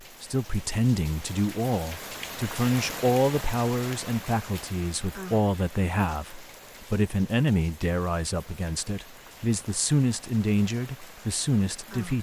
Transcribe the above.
still pretending to do all, to furnish all the powers and faculties with all that they have. But if an enemy dare rise up against it, it is the soonest endangered, the soonest defeated.